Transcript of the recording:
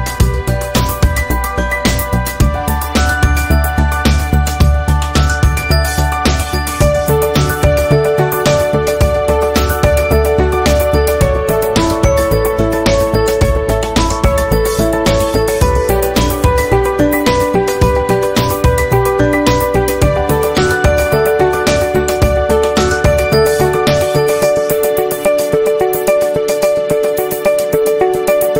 (no speech)